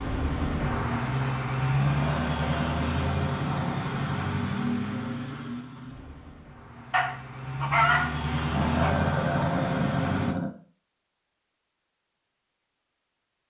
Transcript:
(no speech)